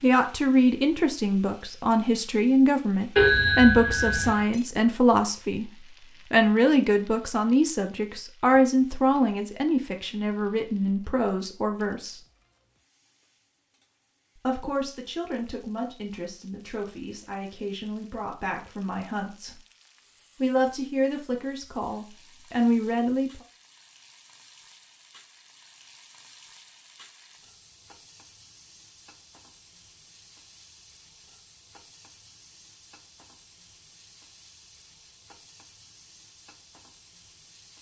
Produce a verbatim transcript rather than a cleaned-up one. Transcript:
He ought to read interesting books on history and government, and books of science and philosophy. And really good books on these subjects are as enthralling as any fiction ever written in prose or verse. Of course, the children took much interest in the trophies I occasionally brought back from my hunts. We loved to hear the flickers call, and we readily